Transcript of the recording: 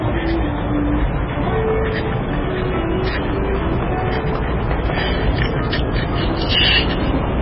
(no speech)